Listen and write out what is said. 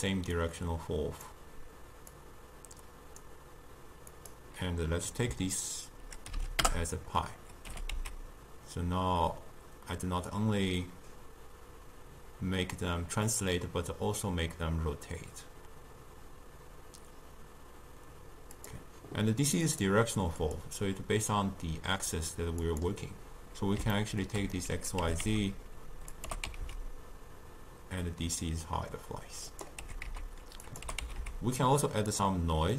same direction of wolf. And let's take this as a pi. So now I do not only make them translate, but also make them rotate. Okay. And this is directional fold, so it's based on the axis that we're working. So we can actually take this XYZ, and this is how it flies. We can also add some noise.